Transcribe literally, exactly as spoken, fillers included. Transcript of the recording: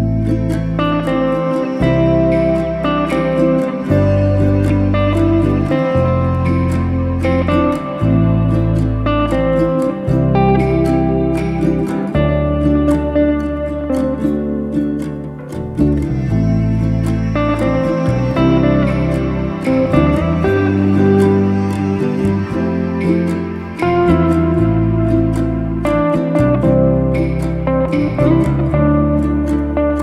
(no speech)